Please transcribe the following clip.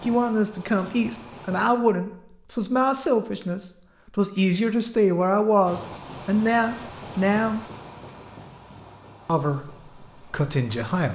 He wanted us to come east, and I wouldn't. 'Twas my selfishness. 'Twas easier to stay where I was. And now... Oliver cut in Jehiel.